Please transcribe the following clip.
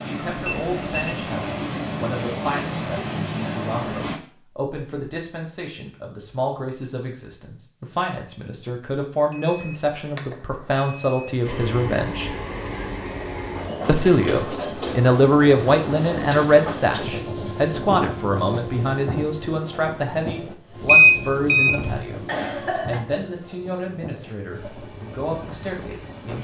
She kept her old Spanish habit, one of the finest specimens in Sulaco, open for the dispensation of the small graces of existence. The finance minister could have formed no conception of the profound subtlety of his revenge. Basilio, in a livery of white linen and a red sash, had squatted for a moment behind his heels to unstrap the heavy, blunt spurs in the patio, and then the Signor Administrator would go up the staircase into